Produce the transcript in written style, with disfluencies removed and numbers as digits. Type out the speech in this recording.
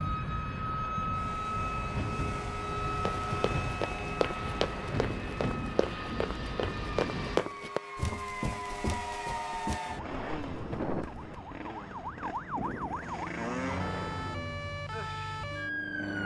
(no speech)